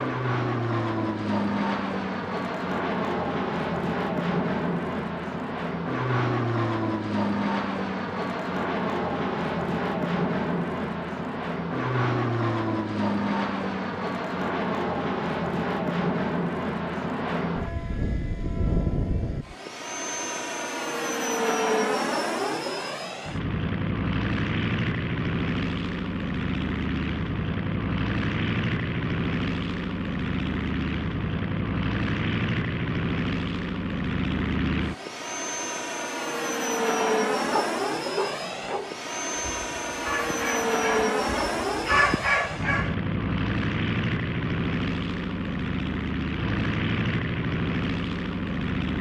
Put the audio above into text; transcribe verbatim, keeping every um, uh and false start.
(no speech)